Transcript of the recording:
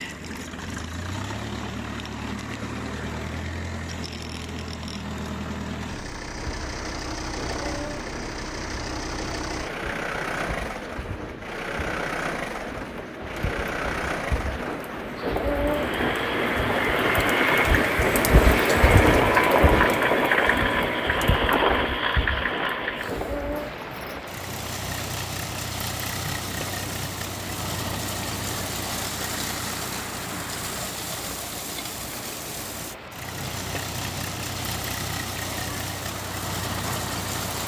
(no speech)